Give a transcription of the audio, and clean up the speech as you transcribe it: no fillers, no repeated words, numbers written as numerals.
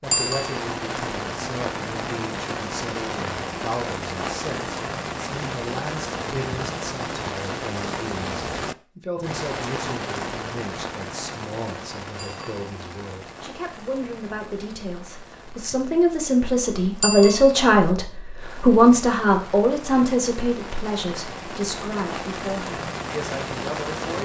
but the revenue between sale and engaged considered in $1.06, seemed the last bitterest satire of all years. He felt himself miserably convinced by the smallness of little Goldy's world. She kept wondering about the details, with something of the simplicity of a little child who wants to have all its anticipated pleasures described before her. Guess I can double it for